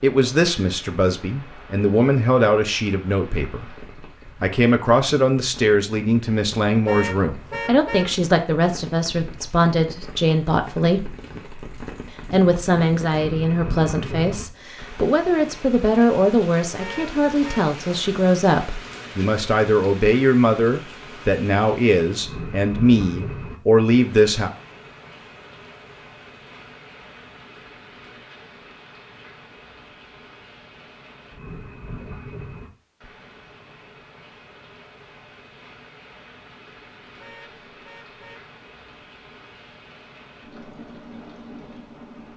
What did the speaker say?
"It was this, Mr. Busby," and the woman held out a sheet of notepaper. "I came across it on the stairs leading to Miss Langmore's room." "I don't think she's like the rest of us," responded Jane thoughtfully, and with some anxiety in her pleasant face. "But whether it's for the better or the worse, I can't hardly tell till she grows up." "You must either obey your mother that now is, and me, or leave this house."